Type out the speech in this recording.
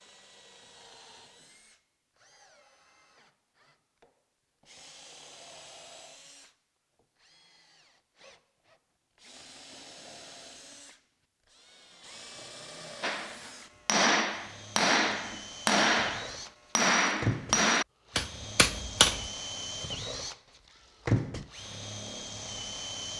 (no speech)